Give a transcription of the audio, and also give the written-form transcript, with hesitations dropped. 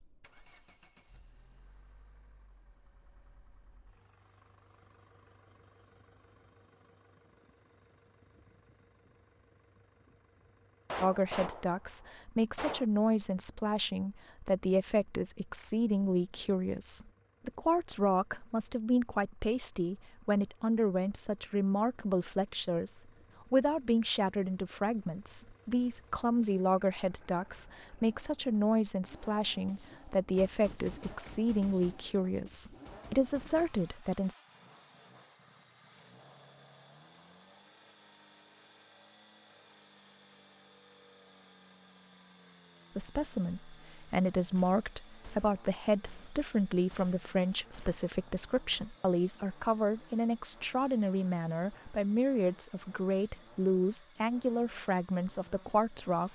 Loggerhead ducks make such a noise and splashing that the effect is exceedingly curious. The quartz rock must have been quite pasty when it underwent such remarkable flexures without being shattered into fragments. These clumsy loggerhead ducks make such a noise and splashing that the effect is exceedingly curious. It is asserted that in the specimen, and it is marked about the head differently from the French specific description. Bellies are covered in an extraordinary manner by myriads of great, loose, angular fragments of the quartz rock